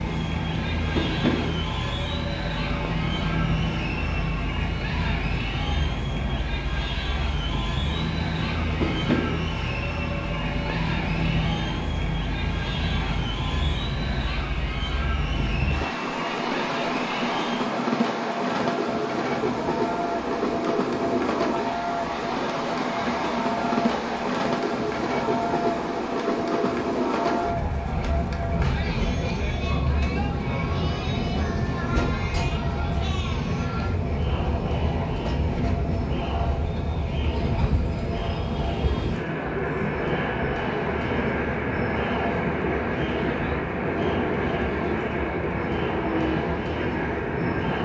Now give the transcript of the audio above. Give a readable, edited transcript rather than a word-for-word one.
(no speech)